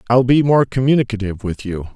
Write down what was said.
I'll be more communicative with you.